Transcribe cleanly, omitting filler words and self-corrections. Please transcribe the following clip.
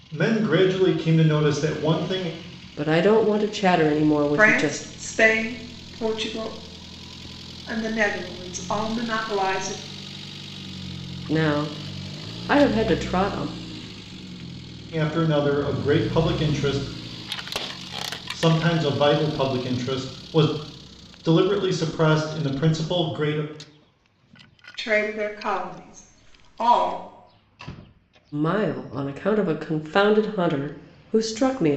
Men gradually came to notice that one thing... But I don't want to chatter anymore with you just... France, Spain, Portugal, and the Netherlands all monopolize it. Now, I have had to trot on. After another of great public interest, sometimes a vital public interest, was deliberately suppressed in the principal great trade of their colonies. All mile on account of a confounded hunter who struck me